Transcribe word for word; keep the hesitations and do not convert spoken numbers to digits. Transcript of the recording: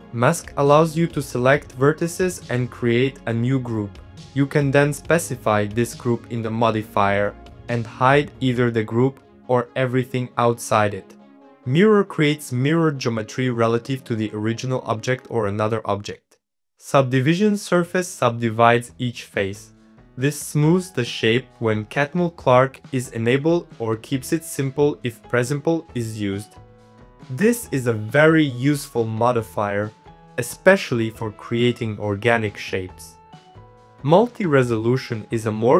Mask allows you to select vertices and create a new group. You can then specify this group in the modifier and hide either the group or everything outside it. Mirror creates mirrored geometry relative to the original object or another object. Subdivision surface subdivides each face. This smooths the shape when Catmull Clark is enabled or keeps it simple if Presimple is used. This is a very useful modifier, especially for creating organic shapes. Multi-resolution is a more